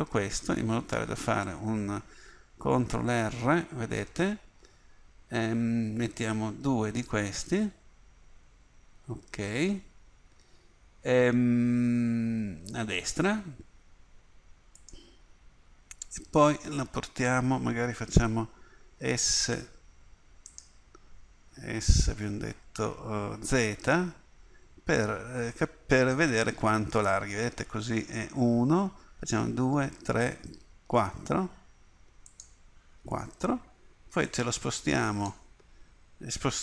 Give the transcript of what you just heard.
questo in modo tale da fare un CTRL R, vedete, mettiamo 2 di questi, ok, a destra, e poi la portiamo, magari facciamo S abbiamo detto Z, per vedere quanto larghi. Vedete, così è 1, facciamo 2, 3, 4, poi ce lo spostiamo